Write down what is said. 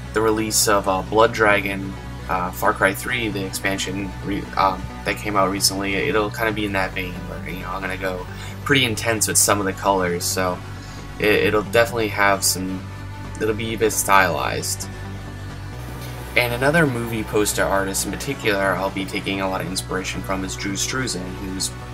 the release of Blood Dragon, Far Cry 3, the expansion that came out recently. It'll kind of be in that vein, where, you know, I'm gonna go pretty intense with some of the colors, so it'll definitely have some. It'll be a bit stylized. And another movie poster artist in particular I'll be taking a lot of inspiration from is Drew Struzan, who's